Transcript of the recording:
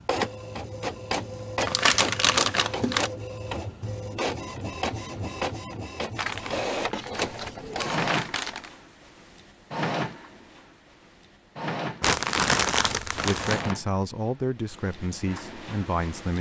which reconciles all their discrepancies and binds them